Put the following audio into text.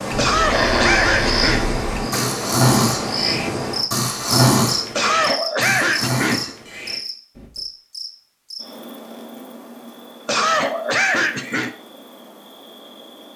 (no speech)